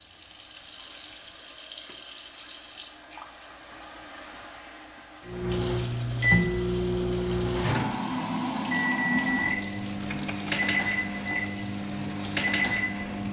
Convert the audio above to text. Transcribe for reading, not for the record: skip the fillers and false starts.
(no speech)